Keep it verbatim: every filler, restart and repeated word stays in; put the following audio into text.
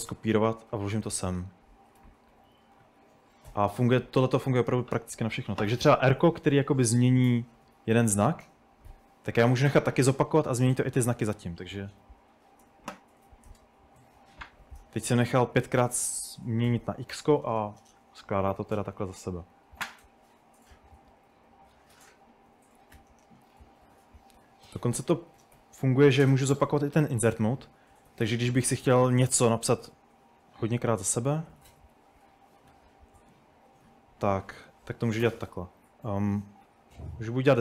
skopírovat a vložím to sem. A funguje, tohleto funguje opravdu prakticky na všechno. Takže třeba R, který jakoby změní jeden znak, tak já můžu nechat taky zopakovat a změnit to i ty znaky zatím, takže... Teď jsem nechal pětkrát změnit na X a skládá to teda takhle za sebe. Dokonce to funguje, že můžu zopakovat i ten insert mode, takže když bych si chtěl něco napsat hodněkrát za sebe, tak, tak to můžu dělat takhle. Um, můžu buď dělat